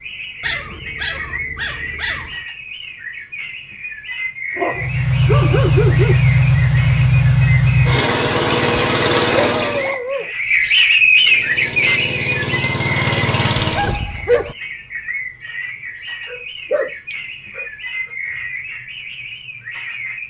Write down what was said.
(no speech)